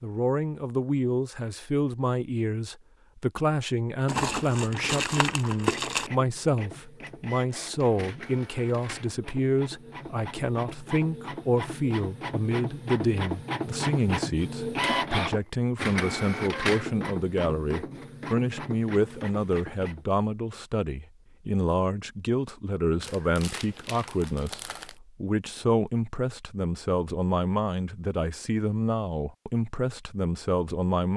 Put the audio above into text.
The roaring of the wheels has filled my ears. The clashing and the clamor shut me in. Myself, my soul in chaos disappears. I cannot think or feel amid the din. The singing seat, projecting from the central portion of the gallery, furnished me with another hebdomadal study, in large gilt letters of antique awkwardness, which so impressed themselves on my mind that I see them now,